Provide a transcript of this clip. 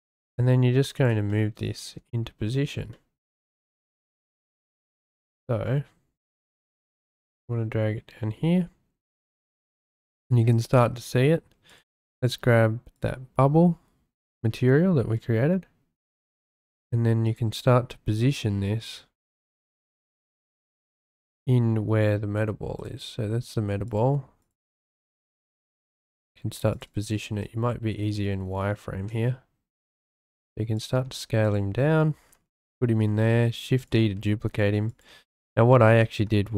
And then you're just going to move this into position. So I want to drag it down here. And you can start to see it. Let's grab that bubble material that we created. And then you can start to position this in where the meta ball is. So that's the meta ball. You can start to position it. It might be easier in wireframe here. You can start to scale him down, put him in there, Shift D to duplicate him. Now what I actually did